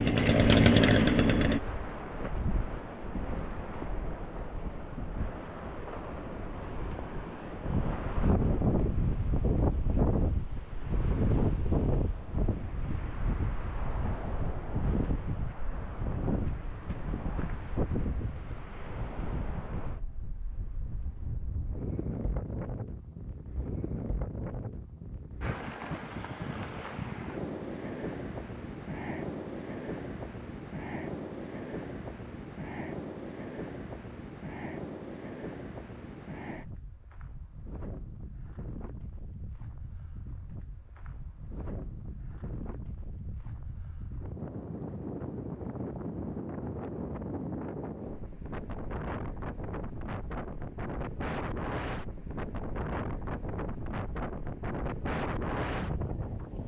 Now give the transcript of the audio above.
(no speech)